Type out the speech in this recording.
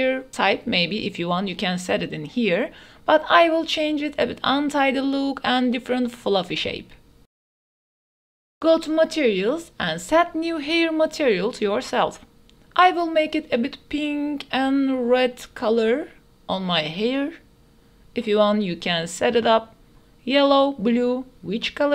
type. Maybe if you want you can set it in here, but I will change it a bit untidy look and different fluffy shape. Go to materials and set new hair material to yourself. I will make it a bit pink and red color on my hair. If you want you can set it up yellow, blue, which color